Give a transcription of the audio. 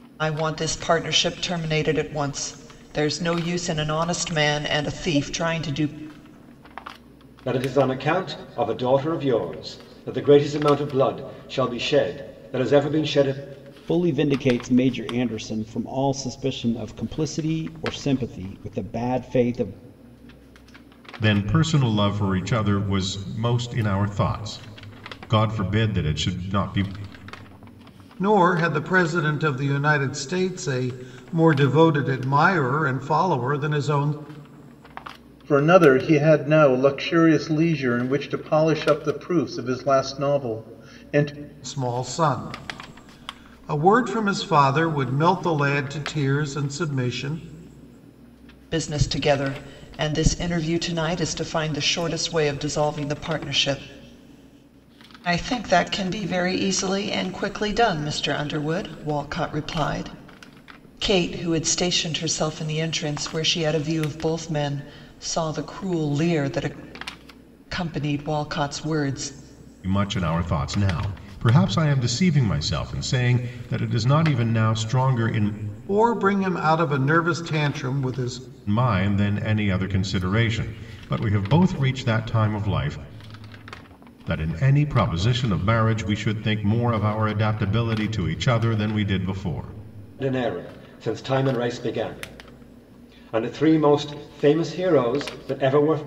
I want this partnership terminated at once. There's no use in an honest man and a thief trying to do... That it is on account of a daughter of yours that the greatest amount of blood shall be shed that has ever been shed... Fully vindicates Major Anderson from all suspicion of complicity or sympathy with the bad faith of... Then personal love for each other was most in our thoughts. God forbid that it should not be... Nor had the President of the United States a more devoted admirer and follower than his own. For another, he had now luxurious leisure in which to polish up the proofs of his last novel, and small son. A word from his father would melt the lad to tears and submission. Business together, and this interview tonight is to find the shortest way of dissolving the partnership. I think that can be very easily and quickly done, Mr. Underwood, Walcott replied. Kate, who had stationed herself in the entrance where she had a view of both men, saw the cruel leer that accompanied Walcott's words. Much in our thoughts now. Perhaps I am deceiving myself in saying that it is not even now stronger in... Or bring him out of a nervous tantrum with his... mind than any other consideration. But we have both reached that time of life that in any proposition of marriage we should think more of our adaptability to each other than we did before. An era since time and race began, and the three most famous heroes that ever were